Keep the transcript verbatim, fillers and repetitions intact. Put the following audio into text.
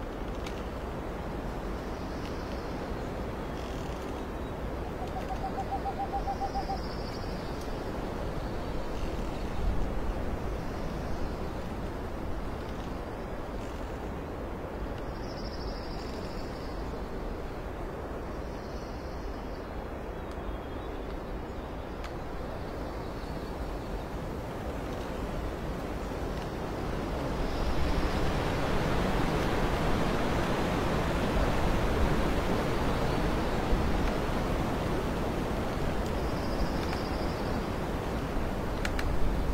(no speech)